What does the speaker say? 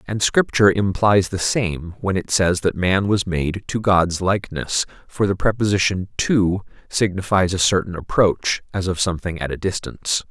And Scripture implies the same when it says that man was made to God's likeness, for the preposition to signifies a certain approach, as of something at a distance.